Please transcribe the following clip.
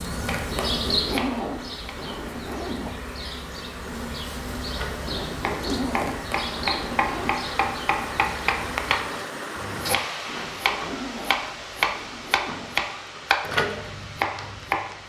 (no speech)